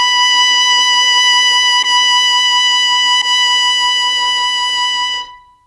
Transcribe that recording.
(no speech)